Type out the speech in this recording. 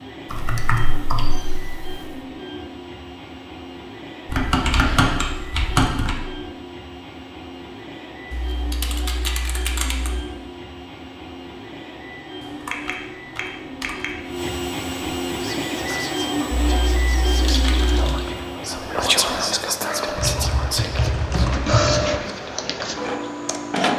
(no speech)